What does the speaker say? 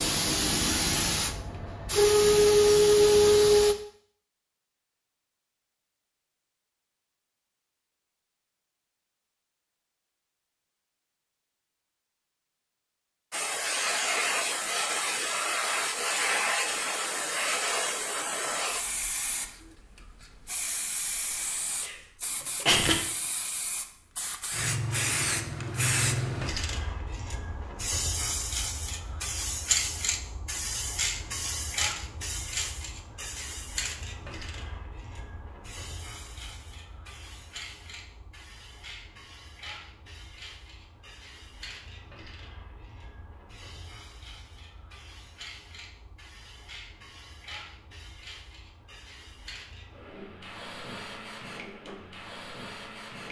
(no speech)